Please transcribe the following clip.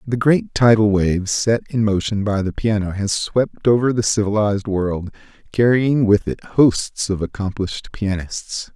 The great tidal wave set in motion by the piano has swept over the civilized world, carrying with it hosts of accomplished pianists.